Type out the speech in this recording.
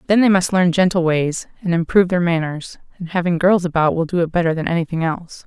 Then they must learn gentle ways and improve their manners, and having girls about will do it better than anything else.